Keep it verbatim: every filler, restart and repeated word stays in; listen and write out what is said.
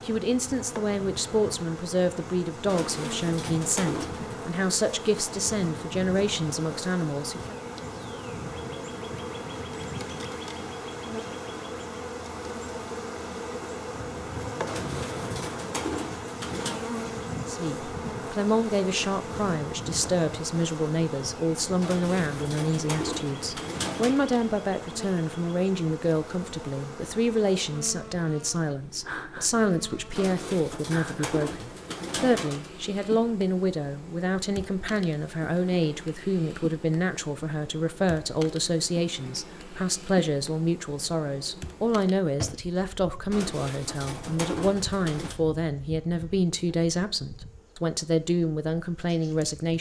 He would instance the way in which sportsmen preserve the breed of dogs who have shown keen scent, and how such gifts descend for generations amongst animals who... Sleep. Clement gave a sharp cry which disturbed his miserable neighbours, all slumbering around in uneasy attitudes. When Madame Babette returned from arranging the girl comfortably, the three relations sat down in silence, a silence which Pierre thought would never be broken. Thirdly, she had long been a widow, without any companion of her own age with whom it would have been natural for her to refer to old associations, past pleasures or mutual sorrows. All I know is that he left off coming to our hotel, and that at one time before then he had never been two days absent. Went to their doom with uncomplaining resignation.